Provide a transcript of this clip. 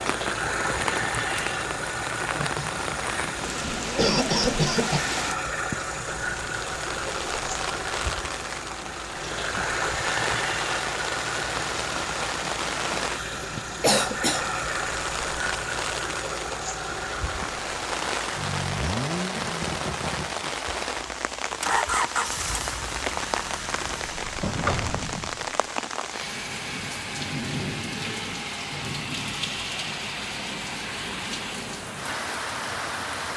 (no speech)